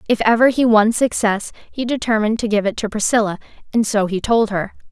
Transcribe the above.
If ever he won success, he determined to give it to Priscilla, and so he told her.